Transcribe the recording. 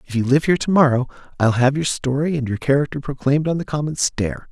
If you live here tomorrow, I'll have your story and your character proclaimed on the common stair.